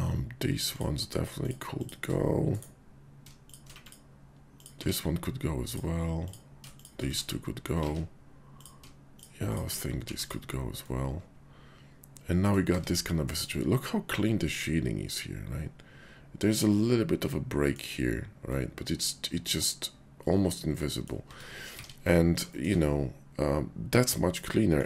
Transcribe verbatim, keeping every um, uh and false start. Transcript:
Um, these ones definitely could go. This one could go as well. These two could go. Yeah, I think this could go as well. And now we got this kind of a situation. Look how clean the sheeting is here, right? There's a little bit of a break here, right? But it's it's just almost invisible. And, you know, um, that's much cleaner.